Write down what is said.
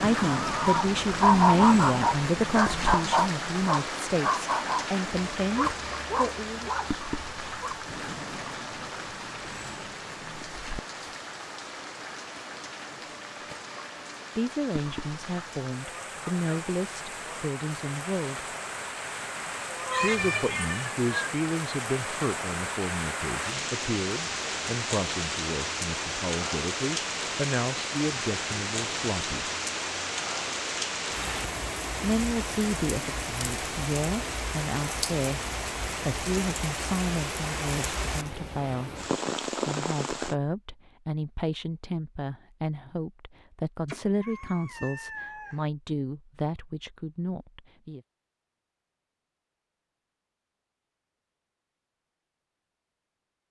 I think that we should remain here under the Constitution of the United States and contend for all... These arrangements have formed the noblest buildings in the world. Here the footman, whose feelings had been hurt on the former occasion, appeared, and crossing towards Mr. apologetically, announced the objectionable sloppy. Men will see the efforts made here and elsewhere, but we have been silent and urged them to fail, and have curbed an impatient temper, and hoped that conciliatory councils might do that which could not be.